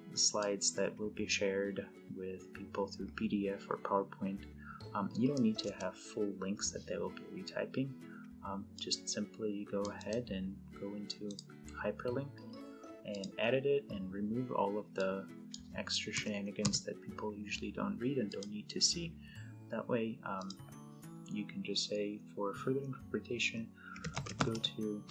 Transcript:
slides that will be shared with people through PDF or PowerPoint. You don't need to have full links that they will be retyping. Just simply go ahead and go into hyperlink and edit it and remove all of the extra shenanigans that people usually don't read and don't need to see. That way you can just say, for further interpretation, go to